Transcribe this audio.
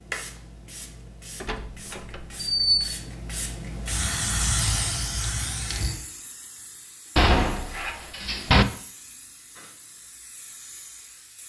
(no speech)